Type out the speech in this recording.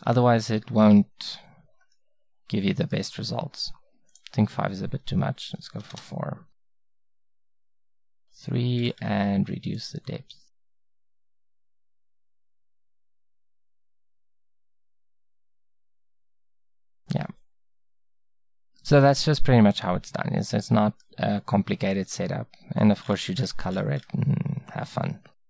Otherwise it won't give you the best results. I think 5 is a bit too much. Let's go for 4. 3 and reduce the depth. Yeah. So that's just pretty much how it's done. It's not a complicated setup. And of course you just color it and have fun.